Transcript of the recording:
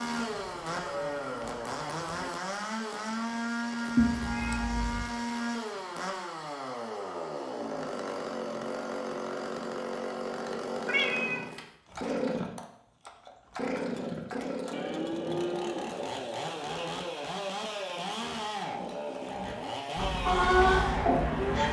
(no speech)